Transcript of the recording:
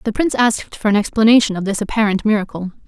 The prince asked for an explanation of this apparent miracle.